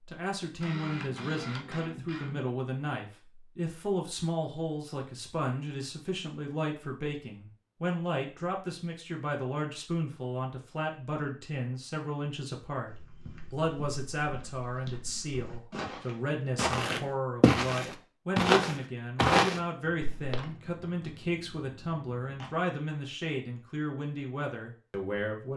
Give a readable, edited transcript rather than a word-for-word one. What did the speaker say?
To ascertain when it has risen, cut it through the middle with a knife. If full of small holes like a sponge, it is sufficiently light for baking. When light, drop this mixture by the large spoonful onto flat buttered tins several inches apart. Blood was its avatar and its seal, the redness and horror of blood. When risen again, roll them out very thin, cut them into cakes with a tumbler, and dry them in the shade in clear windy weather. Aware of what